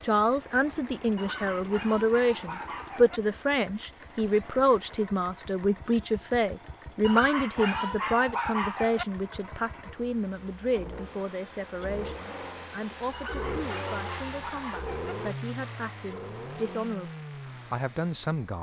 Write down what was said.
Charles answered the English herald with moderation; but to the French he reproached his master with breach of faith, reminded him of the private conversation which had passed between them at Madrid before their separation, and offered to prove by single combat that he had acted dishonorably. "I have done some, Guy.